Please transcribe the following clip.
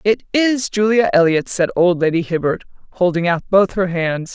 "It is Julia Elliott," said old Lady Hibbert, holding out both her hands.